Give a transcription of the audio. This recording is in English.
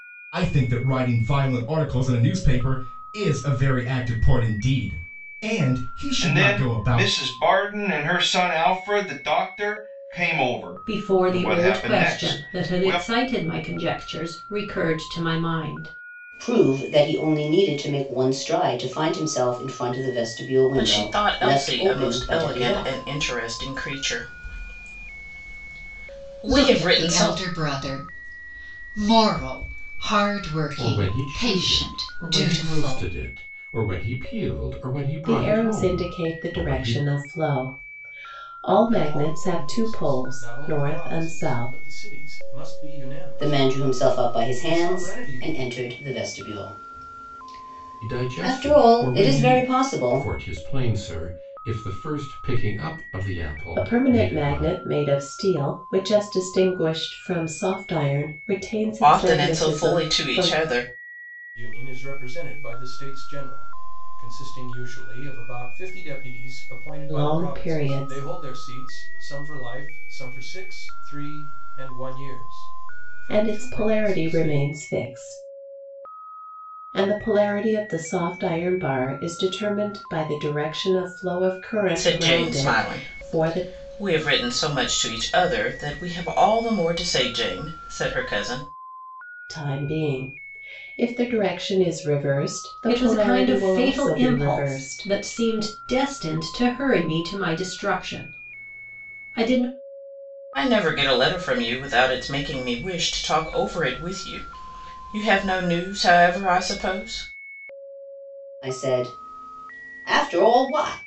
I think that writing violent articles in a newspaper is a very active part indeed. And he should not go about... Mrs. Barden and her son Alfred, the doctor, came over. Before the old question that had excited my conjectures recurred to my mind. Prove that he only needed to make one stride to find himself in front of the vestibule window. But she thought Elsie a most elegant and interesting creature. We have written the elder brother. Moral, hard-working, patient, dutiful. Or when he peeled, or when he brought it home. The arrows indicate the direction of flow. All magnets have two poles, north and south. The man drew himself up by his hands and entered the vestibule. After all, it is very possible. For 'tis plain, sir, if the first picking up of the apple... A permanent magnet made of steel, which as distinguished from soft iron, retains its often and so fully to each other. Union is represented by the States General, consisting usually of about 50 deputies appointed by the provinces. Periods. They hold their seats, some for life, some for 6, 3, and 1 years. And its polarity remains fixed. And the polarity of the soft iron bar is determined by the direction of flow of current, said Jane, smiling. We have written so much to each other that we have all the more to say, Jane, said her cousin. Time being. If the direction is reversed, it was a kind of fatal impulse that seemed destined to hurry me to my destruction. I never get a letter from you without its making me wish to talk over it with you. You have no news, however, I suppose? I said, after all, what?